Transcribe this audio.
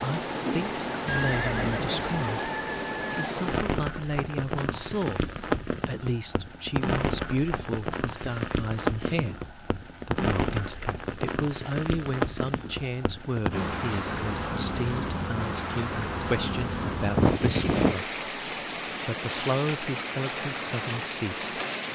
I think the lady you describe is something like the lady I once saw. At least, she was beautiful with dark eyes and hair. It was only when some chance word of his led Stephen to ask him a question about the swallow that the flow of his eloquence suddenly ceased.